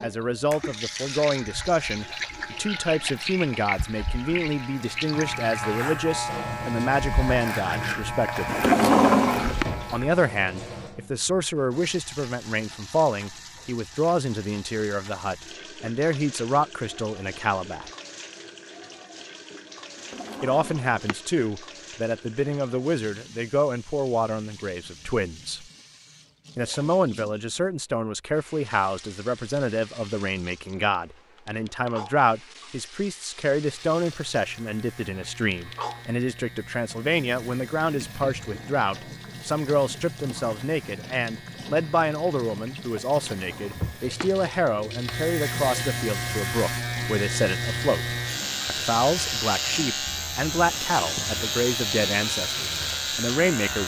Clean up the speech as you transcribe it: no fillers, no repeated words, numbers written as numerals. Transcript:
As a result of the foregoing discussion, the two types of human gods may conveniently be distinguished as the religious and the magical man god, respectively. On the other hand, if the sorcerer wishes to prevent rain from falling, he withdraws into the interior of the hut, and there heats a rock crystal in a calabash. It often happens, too, that at the bidding of the wizard, they go and pour water on the graves of twins. In a Samoan village, a certain stone was carefully housed as the representative of the rain-making god, and in time of drought, his priests carried the stone in procession and dipped it in a stream. In the district of Transylvania, when the ground is parched with drought, some girls strip themselves naked and, led by an older woman who is also naked, they steal a harrow and carry it across the field to a brook, where they set it afloat. Fowls, black sheep, and black cattle at the graves of dead ancestors, and the rainmaker